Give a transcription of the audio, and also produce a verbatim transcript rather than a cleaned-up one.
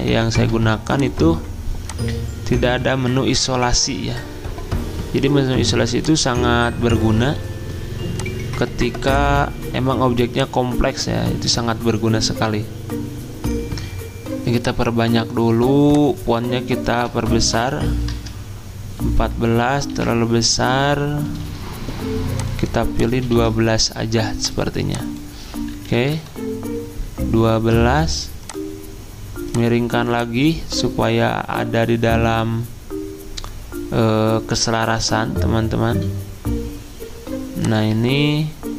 yang saya gunakan itu tidak ada menu isolasi ya. Jadi menu isolasi itu sangat berguna ketika emang objeknya kompleks ya, itu sangat berguna sekali. Ini kita perbanyak dulu, fontnya kita perbesar empat belas, terlalu besar, kita pilih dua belas aja sepertinya. Oke, dua belas, miringkan lagi supaya ada di dalam e, keselarasan teman-teman. Nah ini